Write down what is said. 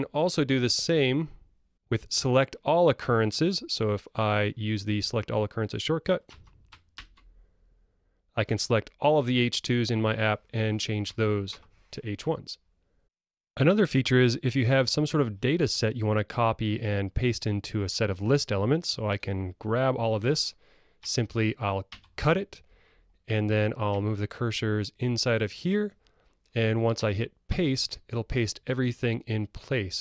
Also do the same with select all occurrences. So if I use the select all occurrences shortcut, I can select all of the H2s in my app and change those to H1s. Another feature is if you have some sort of data set you want to copy and paste into a set of list elements. So I can grab all of this, simply I'll cut it, and then I'll move the cursors inside of here. And once I hit paste, it'll paste everything in place.